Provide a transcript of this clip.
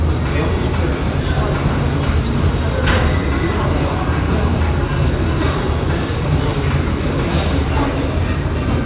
(no speech)